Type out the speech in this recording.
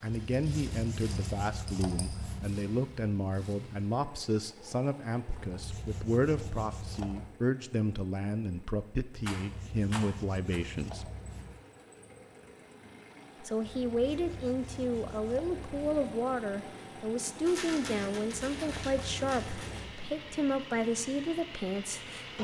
And again he entered the vast gloom, and they looked and marveled, and Mopsus, son of Ampycus, with word of prophecy, urged them to land and propitiate him with libations. So he waded into a little pool of water and was stooping down when something quite sharp picked him up by the seat of the pants